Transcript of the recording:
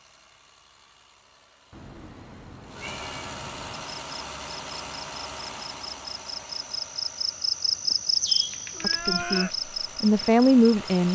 In the family moved in